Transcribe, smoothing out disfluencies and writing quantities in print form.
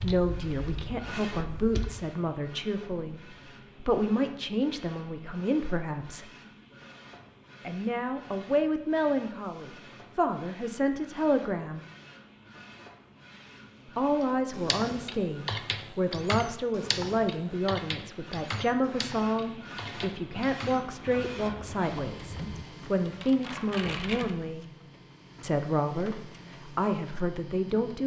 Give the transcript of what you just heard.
"No, dear, we can't help our boots," said Mother cheerfully. "But we might change them when we come in, perhaps. And now away with melancholy! Father has sent a telegram." All eyes were on the stage, where the lobster was delighting the audience with that gem of a song, "If you can't walk straight, walk sideways," when the Phoenix murmured warmly, "said Robert, I have heard that they don't do